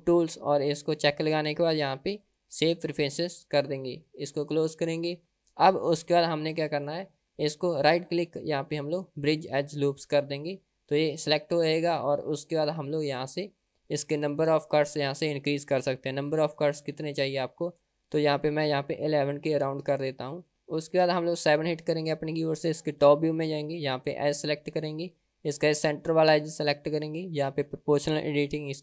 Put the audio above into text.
Tools और इसको check लगाने के बाद यहाँ पे सेव प्रेफरेंसेस कर देंगे, इसको क्लोज करेंगे। अब उसके बाद हमने क्या करना है, इसको राइट क्लिक यहाँ पे हम लोग ब्रिज एज लूप्स कर देंगे तो ये सिलेक्ट हो जाएगा। और उसके बाद हम लोग यहाँ से इसके नंबर ऑफ़ कट्स यहाँ से इंक्रीज़ कर सकते हैं। नंबर ऑफ़ कट्स कितने चाहिए आपको, तो यहाँ पे मैं यहाँ पे 11 के अराउंड कर देता हूँ। उसके बाद हम लोग 7 हिट करेंगे अपने कीबोर्ड से, इसके टॉप व्यू में जाएंगे, यहाँ पे एज सेलेक्ट करेंगे, इसका सेंटर वाला एज सेलेक्ट करेंगे, यहाँ पे प्रोपोर्शनल एडिटिंग